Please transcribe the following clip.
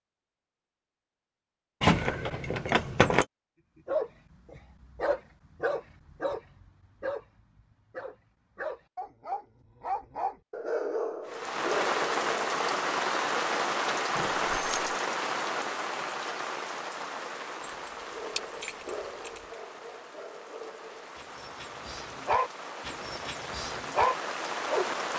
(no speech)